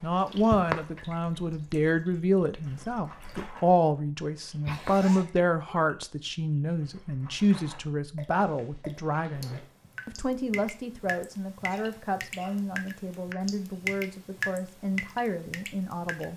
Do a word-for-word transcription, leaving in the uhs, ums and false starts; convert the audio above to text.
Not one of the clowns would have dared reveal it himself. They all rejoice in the bottom of their hearts that she knows it and chooses to risk battle with the dragon. Of twenty lusty throats and the clatter of cups banging on the table rendered the words of the chorus entirely inaudible.